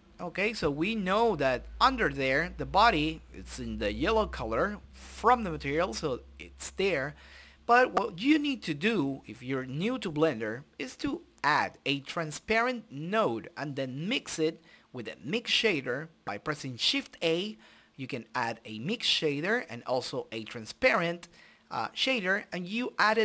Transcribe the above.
Okay, so we know that under there, the body, it's in the yellow color from the material, so it's there. But what you need to do, if you're new to Blender, is to add a transparent node and then mix it with a mix shader. By pressing Shift A, you can add a mix shader and also a transparent shader, and you add it